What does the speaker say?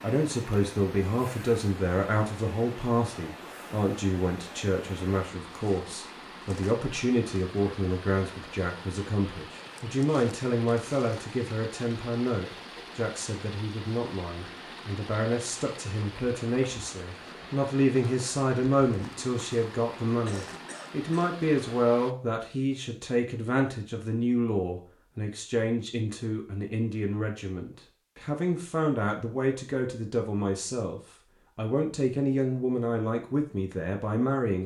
I don't suppose there'll be half a dozen there out of the whole party. Aunt Ju went to church as a matter of course, and the opportunity of walking in the grounds with Jack was accomplished. Would you mind telling my fellow to give her a £10 note? Jack said that he would not mind, and the Baroness stuck to him pertinaciously, not leaving his side a moment till she had got the money. It might be as well that he should take advantage of the new law and exchange into an Indian regiment. Having found out the way to go to the devil myself, I won't take any young woman I like with me there by marrying